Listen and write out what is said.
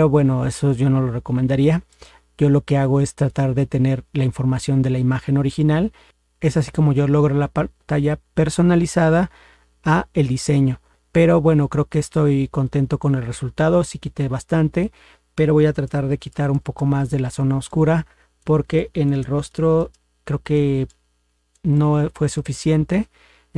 Pero bueno, eso yo no lo recomendaría. Yo lo que hago es tratar de tener la información de la imagen original. Es así como yo logro la pantalla personalizada a el diseño. Pero bueno, creo que estoy contento con el resultado. Sí quité bastante, pero voy a tratar de quitar un poco más de la zona oscura, porque en el rostro creo que no fue suficiente.